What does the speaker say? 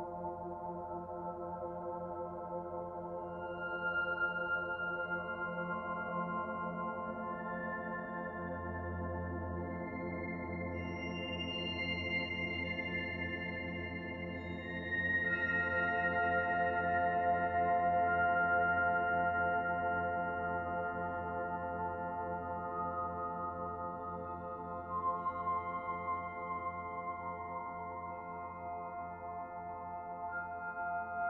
(no speech)